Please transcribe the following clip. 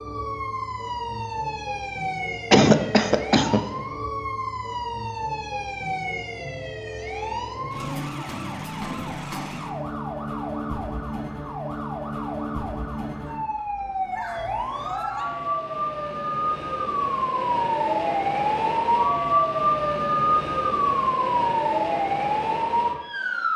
(no speech)